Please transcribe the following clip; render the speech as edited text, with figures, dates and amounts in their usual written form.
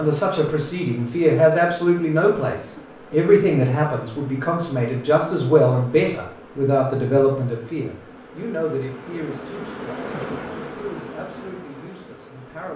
Under such a proceeding, fear has absolutely no place. Everything that happens would be consummated just as well and better without the development of fear. You know that if fear is too strong, fear is absolutely useless and paralyzing.